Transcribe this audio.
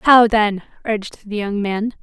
"How then?" urged the young man.